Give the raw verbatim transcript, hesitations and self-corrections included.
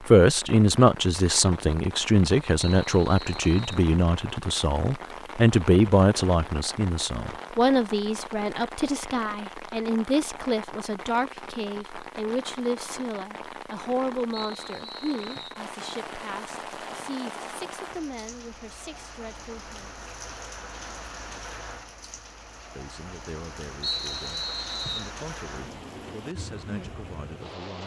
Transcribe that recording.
First, inasmuch as this something extrinsic has a natural aptitude to be united to the soul, and to be by its likeness in the soul. One of these ran up to the sky, and in this cliff was a dark cave, in which lived Scylla, a horrible monster, who, as the ship passed, seized six of the men with her six dreadful heads. Basin that there are various children. On the contrary, for this has nature provided a variety.